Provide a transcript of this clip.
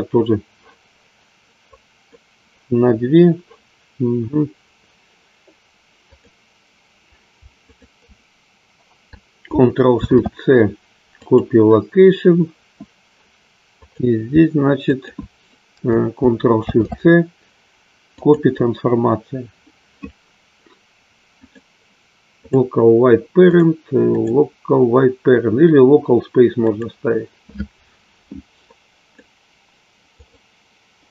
тоже на 2. Угу. Ctrl-Shift-C, Copy Location. И здесь, значит, Ctrl-Shift-C, Copy трансформация. Local White Parent, Local White Parent или Local Space можно ставить.